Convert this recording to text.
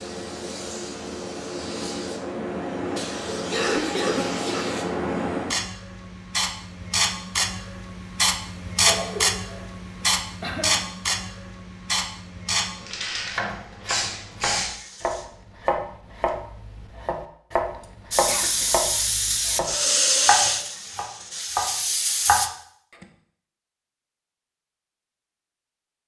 (no speech)